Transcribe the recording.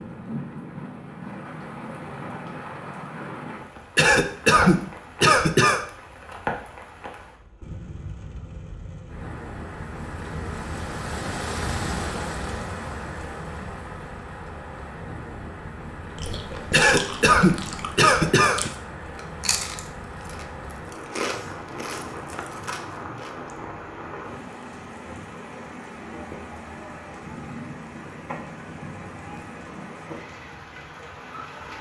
(no speech)